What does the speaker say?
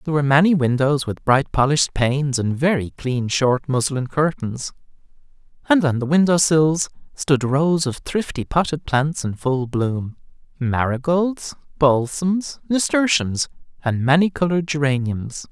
There were many windows with bright polished panes and very clean short muslin curtains. And on the windowsills stood rows of thrifty potted plants in full bloom. Marigolds, balsams, nasturtiums, and many-coloured geraniums.